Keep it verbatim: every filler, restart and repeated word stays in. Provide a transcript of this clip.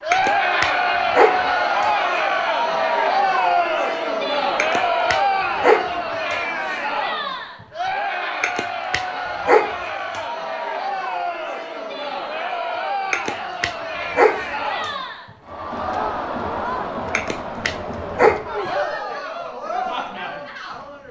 (no speech)